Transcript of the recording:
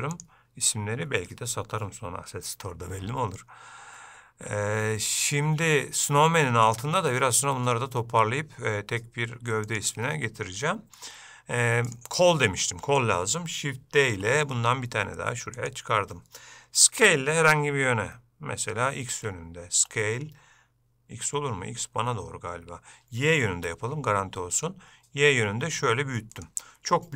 isimleri. Belki de satarım sonra Asset Store'da, belli mi olur. Şimdi Snowman'in altında da biraz sonra bunları da toparlayıp tek bir gövde ismine getireceğim. Call demiştim. Call lazım. Shift D ile bundan bir tane daha şuraya çıkardım. Scale ile herhangi bir yöne. Mesela X yönünde. Scale. X olur mu? X bana doğru galiba. Y yönünde yapalım. Garanti olsun. Y yönünde şöyle büyüttüm. Çok